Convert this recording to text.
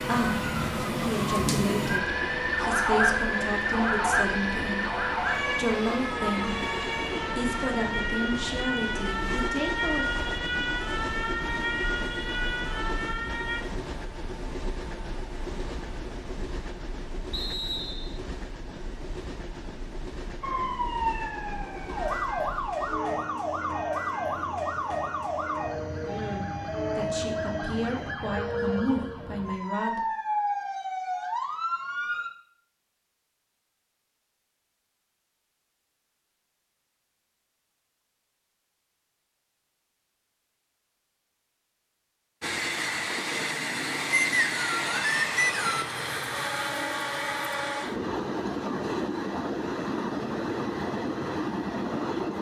He ejaculated, his face contracting with sudden pain. Your love, then, is but a potentiality you take away. That she appeared quite unmoved by my wrath.